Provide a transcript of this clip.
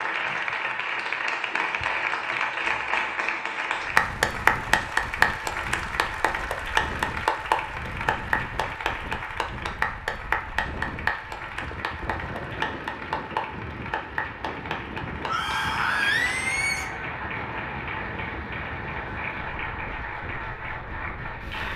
(no speech)